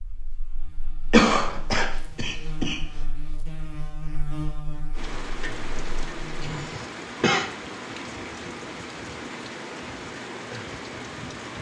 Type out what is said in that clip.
(no speech)